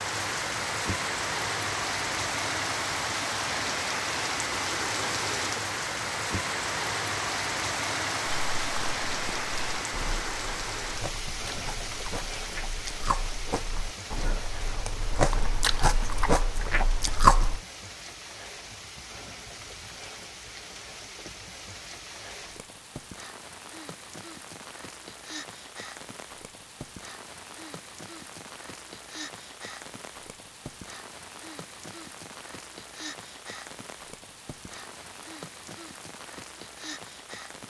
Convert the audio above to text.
(no speech)